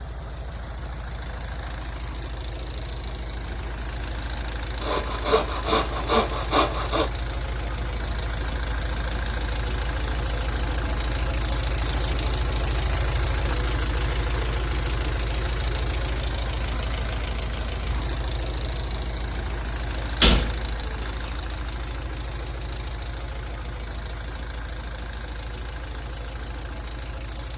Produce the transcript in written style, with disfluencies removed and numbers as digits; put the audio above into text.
(no speech)